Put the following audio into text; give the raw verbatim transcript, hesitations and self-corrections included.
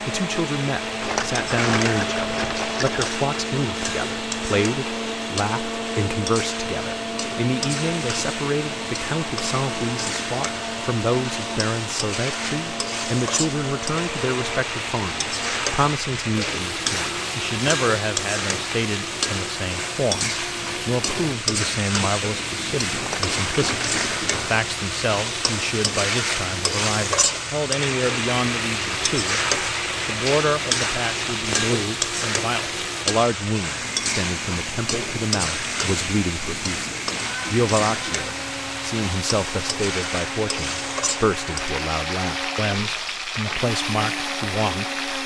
The two children met, sat down near each other, let their flocks move together, played, laughed, and conversed together. In the evening they separated the Count of Saint-Felice's flock from those of Baron Salvatry, and the children returned to their respective farms, promising to meet the next morning. You should never have had them stated in the same form, nor proved with the same marvelous placidity and simplicity. The facts themselves you should by this time have arrived at. Held anywhere beyond the region two, the border of the patch would be blue and violet. A large wound, extending from the temple to the mouth, was bleeding profusely. Giovaraccio, seeing himself thus favored by fortune, burst into a loud laugh. When, in the place marked one,